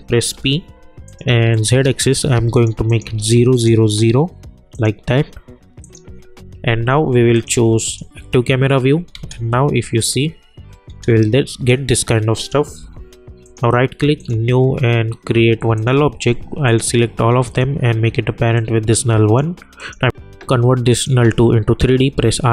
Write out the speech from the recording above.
press P, and z-axis I'm going to make 0 0 0 like that. And now we will choose active camera view, and now if you see, we will get this kind of stuff. Now right click, new, and create one null object. I'll select all of them and make it a parent with this null one. Now convert this null 2 into 3D, press R